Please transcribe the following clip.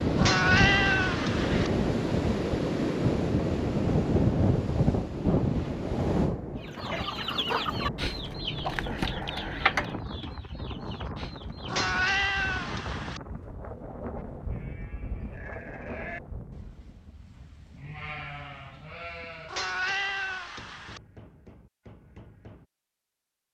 (no speech)